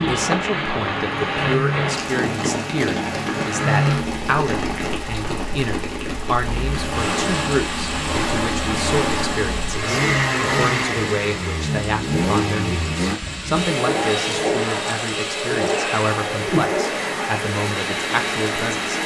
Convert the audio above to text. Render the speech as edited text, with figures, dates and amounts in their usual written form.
The essential point of the pure experience theory is that outer and inner are names for two groups into which we sort experiences, according to the way in which they act upon their needs. Something like this is true of every experience, however complex, at the moment of its actual presence.